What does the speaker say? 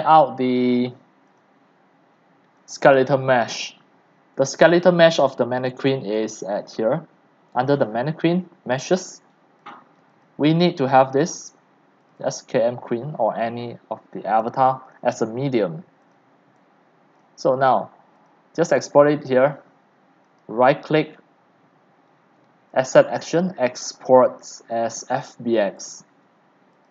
out the skeletal mesh. The skeletal mesh of the mannequin is at here. Under the mannequin meshes, we need to have this SKM queen or any of the avatar as a medium. So now, just export it here, right click, Asset Action, Exports as FBX.